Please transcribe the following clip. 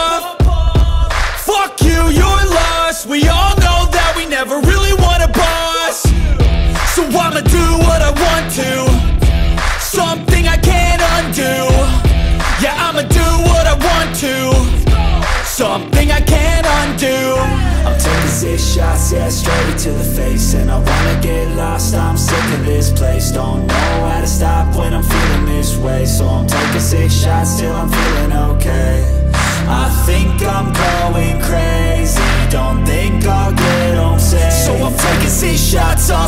Fuck you, you're lost. We all know that we never really want a boss. So I'ma do what I want to, something I can't undo. Yeah, I'ma do what I want to, something I can't undo. I'm taking 6 shots, yeah, straight to the face. And I wanna get lost, I'm sick of this place. Don't know how to stop when I'm feeling this way. So I'm taking 6 shots till I'm feeling okay. I think I'm going crazy, don't think I'll get home safe. So I'm taking 6 shots,